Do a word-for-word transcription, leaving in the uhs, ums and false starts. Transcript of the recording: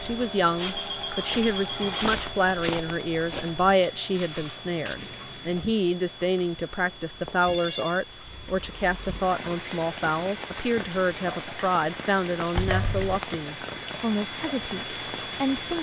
She was young, but she had received much flattery in her ears, and by it she had been snared; and he, disdaining to practise the fowler's arts, or to cast a thought on small fowls, appeared to her to have a pride founded on natural loftiness. Holness hesitates, and thinks